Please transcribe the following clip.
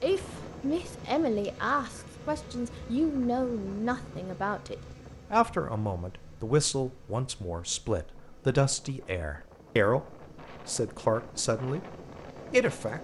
If Miss Emily asks questions, you know nothing about it. After a moment, the whistle once more split the dusty air. "Carol," said Clark suddenly, "in effect,